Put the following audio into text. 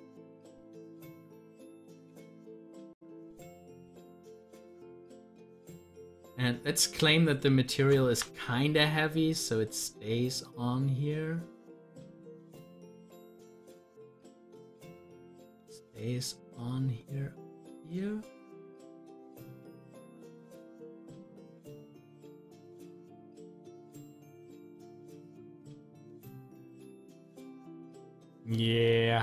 And let's claim that the material is kinda heavy, so it stays on here. Stays on here. Yeah.